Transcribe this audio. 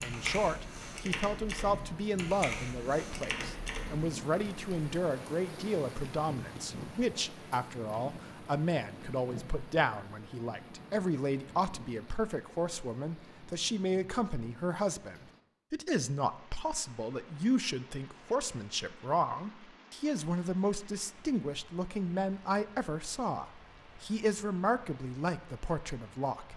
In short, he felt himself to be in love in the right place, and was ready to endure a great deal of predominance, which, after all, a man could always put down when he liked. Every lady ought to be a perfect horsewoman, that she may accompany her husband. It is not possible that you should think horsemanship wrong. He is one of the most distinguished-looking men I ever saw. He is remarkably like the portrait of Locke,